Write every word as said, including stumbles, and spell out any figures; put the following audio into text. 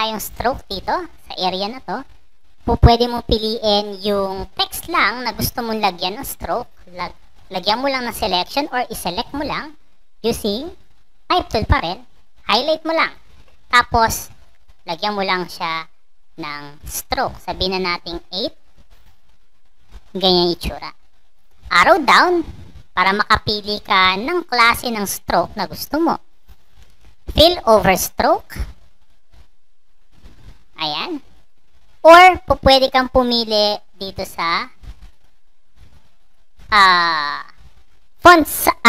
tayong stroke dito sa area na to, po pwede mo piliin yung text lang na gusto mong lagyan ng stroke. Lag lagyan mo lang ng selection or iselect mo lang using type tool pa rin. Highlight mo lang. Tapos, lagyan mo lang siya ng stroke. Sabihin na natin eight. Ganyan itsura. Arrow down para makapili ka ng klase ng stroke na gusto mo. Fill over stroke. Ayan. Or, pwede kang pumili dito sa uh, fonts